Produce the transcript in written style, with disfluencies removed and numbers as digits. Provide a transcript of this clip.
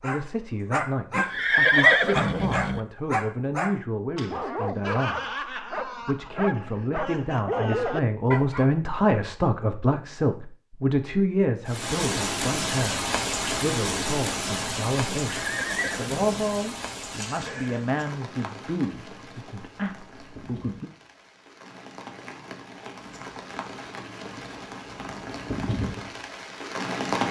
In the city that night, at least 6 clerks went home with an unusual weariness in their eyes, which came from lifting down and displaying almost their entire stock of black silk, which the 2 years have filled with bright hair, swivel tall and sour face. Above all, you must be a man who could do, who could act, who could...